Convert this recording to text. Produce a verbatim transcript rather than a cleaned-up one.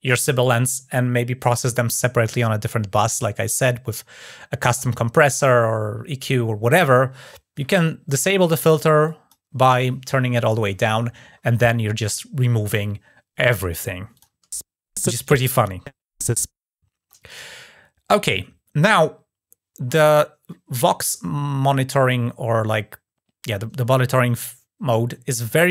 your sibilants and maybe process them separately on a different bus, like I said, with a custom compressor or E Q or whatever, you can disable the filter by turning it all the way down, and then you're just removing everything, which is pretty funny. Okay, now the Vox monitoring, or like, yeah, the, the monitoring mode is very